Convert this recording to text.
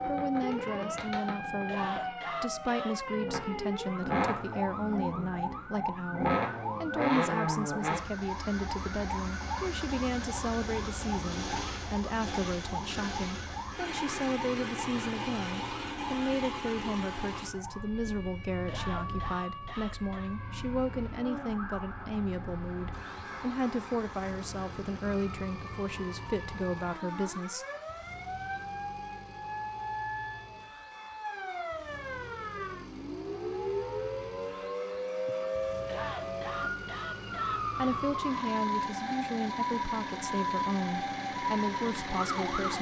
Erwin then dressed and went out for a walk, despite Miss Greaves' contention that he took the air only at night, like an owl, and during his absence Mrs. Kebby attended to the bedroom, where she began to celebrate the season, and afterwards went shopping. Then she celebrated the season again, and later carried home her purchases to the miserable garret she occupied. Next morning she woke in anything but an amiable mood, and had to fortify herself with an early drink before she was fit to go about her business. And a filching hand which was usually in every pocket save her own, and the worst possible person